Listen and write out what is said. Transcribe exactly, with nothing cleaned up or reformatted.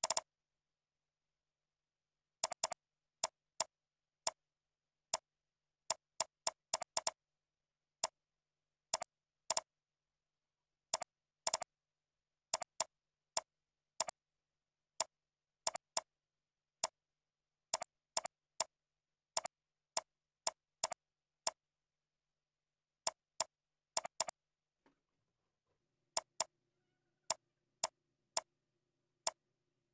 (no speech)